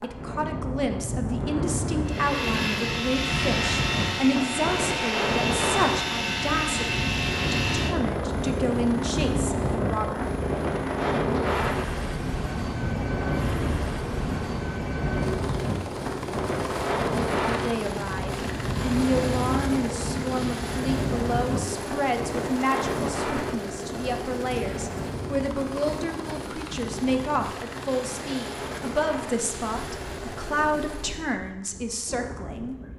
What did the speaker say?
It caught a glimpse of the indistinct outline of a great fish and exasperated at such audacity, determined to go in chase of the robber. They arrived, and the alarm and swarm of fleet below spreads with magical swiftness to the upper layers, where the bewildered little creatures make off at full speed. Above this spot, a cloud of terns is circling.